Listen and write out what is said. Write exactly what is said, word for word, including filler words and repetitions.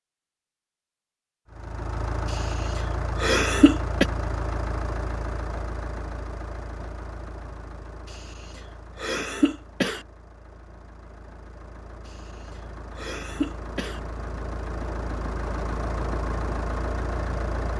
(no speech)